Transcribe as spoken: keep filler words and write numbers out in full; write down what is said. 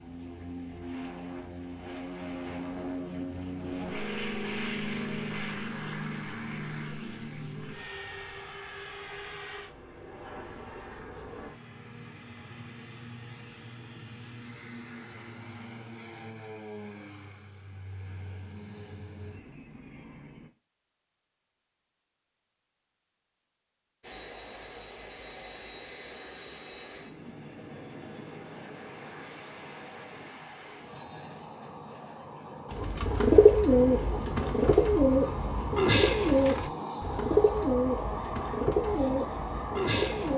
(no speech)